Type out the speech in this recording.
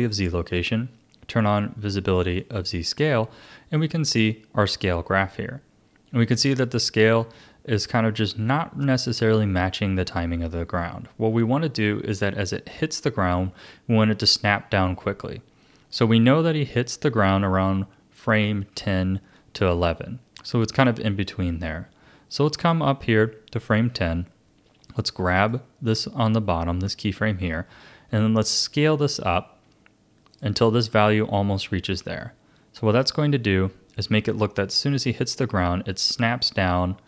of Z location, turn on visibility of Z scale, and we can see our scale graph here. And we can see that the scale is kind of just not necessarily matching the timing of the ground. What we want to do is that as it hits the ground, we want it to snap down quickly. So we know that he hits the ground around frame 10 to 11. So it's kind of in between there. So let's come up here to frame 10. Let's grab this on the bottom, this keyframe here, and then let's scale this up until this value almost reaches there. So what that's going to do is make it look that as soon as he hits the ground, it snaps down